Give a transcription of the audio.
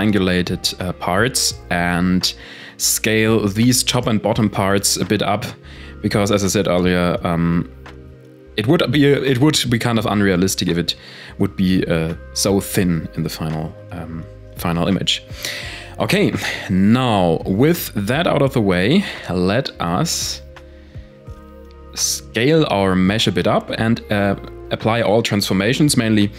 angulated parts and scale these top and bottom parts a bit up, because as I said earlier, it would be kind of unrealistic if it would be so thin in the final image. Okay, now with that out of the way, let us scale our mesh a bit up and apply all transformations, mainly